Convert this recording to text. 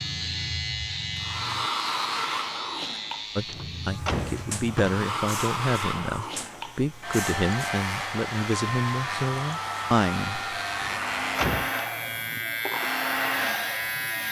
But I think it would be better if I don't have him now. Be good to him and let me visit him once in a while. Fine.